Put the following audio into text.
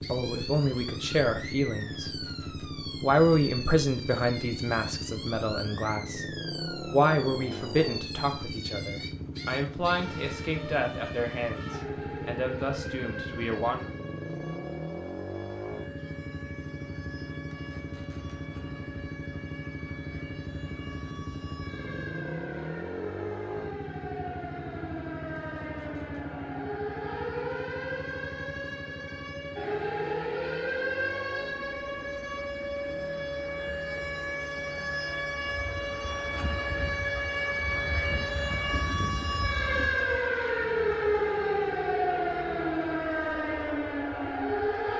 Oh, if only we could share our feelings. Why were we imprisoned behind these masks of metal and glass? Why were we forbidden to talk with each other? I am flying to escape death at their hands, and am thus doomed to be a wanderer.